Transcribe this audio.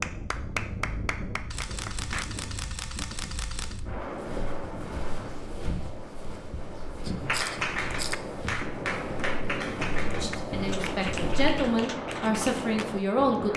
And I respect you, gentlemen, are suffering for your own good